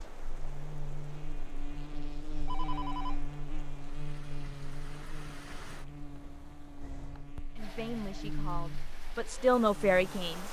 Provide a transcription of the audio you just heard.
Vainly she called, but still no fairy came.